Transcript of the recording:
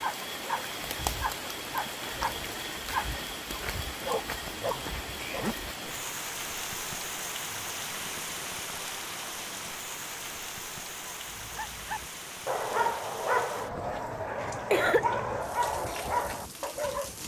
(no speech)